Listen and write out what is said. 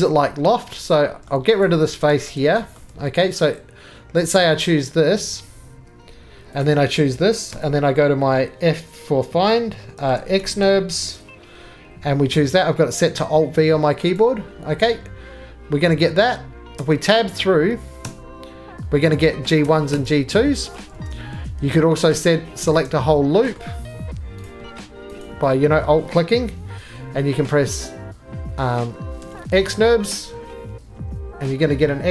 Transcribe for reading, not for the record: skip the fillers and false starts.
like loft, so I'll get rid of this face here. Okay, so let's say I choose this, and then I choose this, and then I go to my F for find, Xnrbs, and we choose that. I've got it set to Alt-V on my keyboard. Okay, we're going to get that. If we tab through, we're going to get G1s and G2s. You could also select a whole loop by, you know, Alt-clicking, and you can press Xnrbs, and you're going to get an